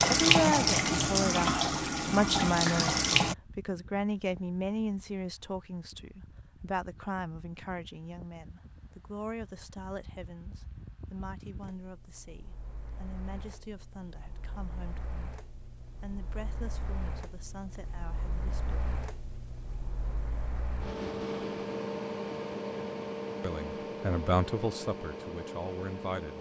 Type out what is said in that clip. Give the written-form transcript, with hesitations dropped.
Everywhere I get, however, much to my annoyance, because Granny gave me many and serious talkings to about the crime of encouraging young men. The glory of the starlit heavens, the mighty wonder of the sea, and the majesty of thunder had come home to them, and the breathless fullness of the sunset hour had whispered. And a bountiful supper to which all were invited